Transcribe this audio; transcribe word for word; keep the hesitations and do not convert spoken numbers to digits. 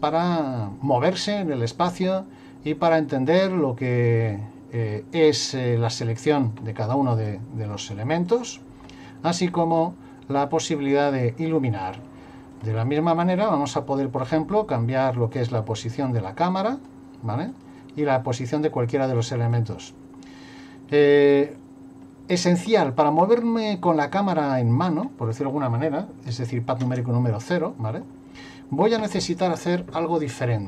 para moverse en el espacio y para entender lo que eh, es eh, la selección de cada uno de, de los elementos, así como la posibilidad de iluminar. De la misma manera vamos a poder, por ejemplo, cambiar lo que es la posición de la cámara, ¿vale? Y la posición de cualquiera de los elementos. Eh, esencial para moverme con la cámara en mano, por decirlo de alguna manera, es decir, pad numérico número cero, ¿vale? Voy a necesitar hacer algo diferente.